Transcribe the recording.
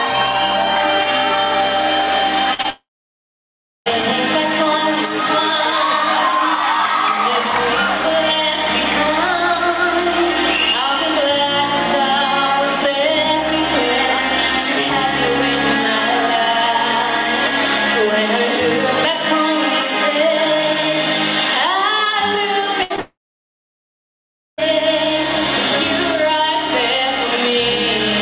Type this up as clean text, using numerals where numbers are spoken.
(no speech)